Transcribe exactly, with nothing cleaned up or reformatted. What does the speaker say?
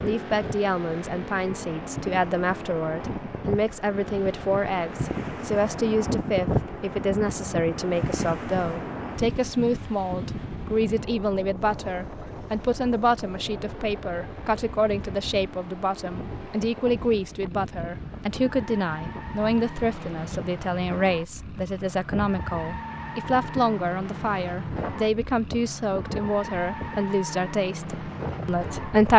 Leave back the almonds and pine seeds to add them afterward, and mix everything with four eggs, so as to use the fifth if it is necessary to make a soft dough. Take a smooth mold, grease it evenly with butter, and put on the bottom a sheet of paper, cut according to the shape of the bottom, and equally greased with butter. And who could deny, knowing the thriftiness of the Italian race, that it is economical? If left longer on the fire, they become too soaked in water and lose their taste. And